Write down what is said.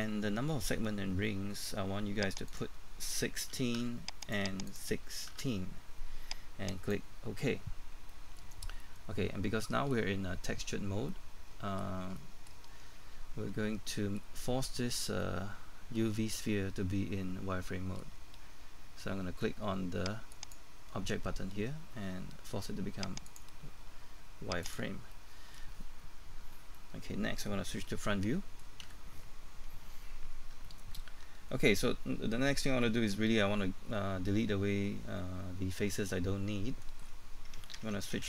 And the number of segment and rings, I want you guys to put 16 and 16 and click OK. Okay, and because now we're in a textured mode, we're going to force this UV sphere to be in wireframe mode. So I'm going to click on the object button here and force it to become wireframe. Okay, next I'm going to switch to front view. Okay, so the next thing I want to do is I want to delete away the faces I don't need. I'm going to switch